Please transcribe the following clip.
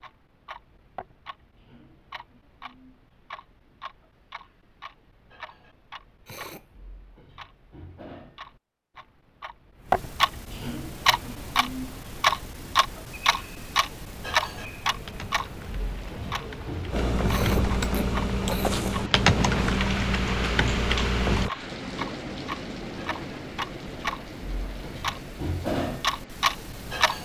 (no speech)